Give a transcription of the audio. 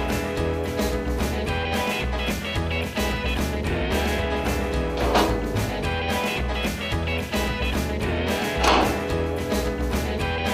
(no speech)